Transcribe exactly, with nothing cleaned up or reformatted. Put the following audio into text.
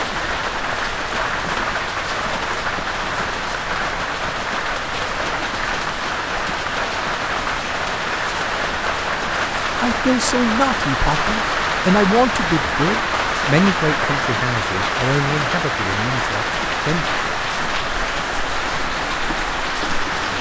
I feel so naughty, Papa, and I want to be good. Many great country houses are only inhabited in winter. Then